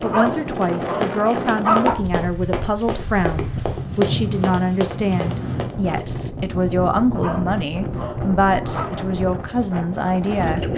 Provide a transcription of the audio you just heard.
but once or twice the girl found him looking at her with a puzzled frown, which she did not understand. "Yes, it was your uncle's money, but it was your cousin's idea.